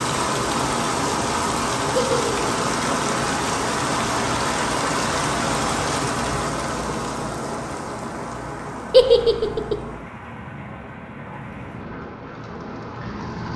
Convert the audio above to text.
(no speech)